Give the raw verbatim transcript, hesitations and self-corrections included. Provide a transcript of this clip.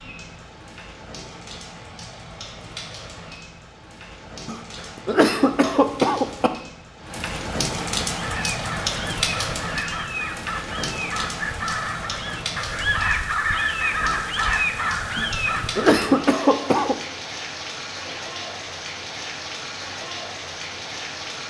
(no speech)